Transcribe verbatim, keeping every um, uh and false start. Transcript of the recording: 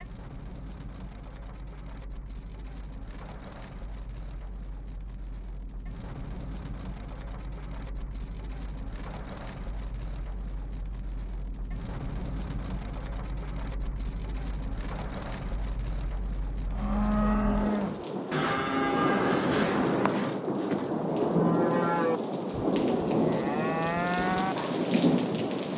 (no speech)